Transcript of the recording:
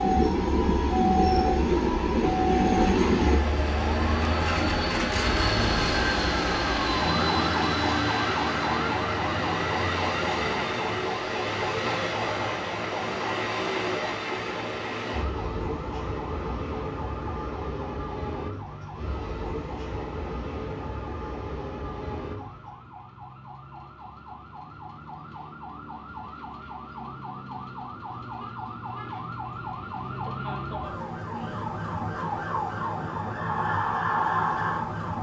Untuk nonton.